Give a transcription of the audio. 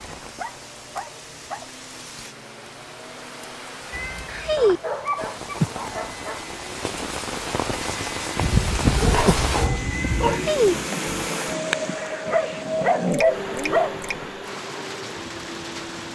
(no speech)